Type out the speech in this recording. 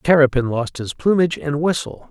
Terrapin lost his plumage and whistle.